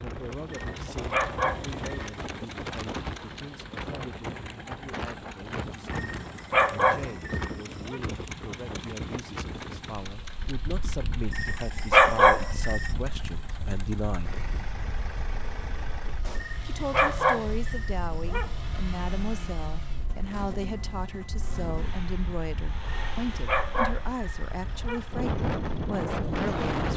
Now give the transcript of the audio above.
prerogative saying every lawyer can be entitled to king's authority without the legalism. A king who was willing to correct the abuses of his power would not submit to have his power itself questioned and denied. He told her stories of Dowey and Mademoiselle, and how they had taught her to sew and embroider. Pointed, and her eyes were actually frightened, was in early